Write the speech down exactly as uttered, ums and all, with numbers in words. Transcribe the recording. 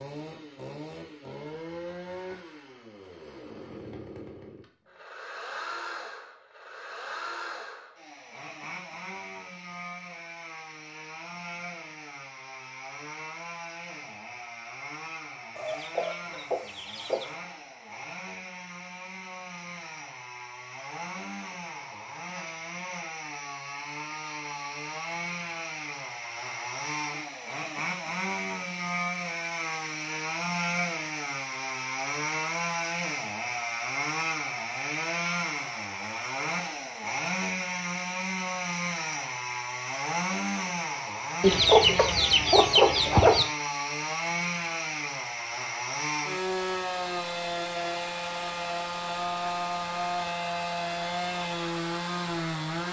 (no speech)